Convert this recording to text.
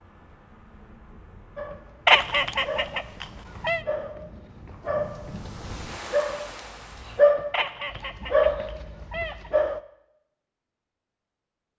(no speech)